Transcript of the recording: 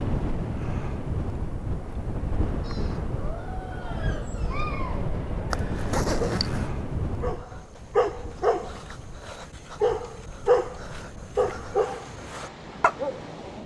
(no speech)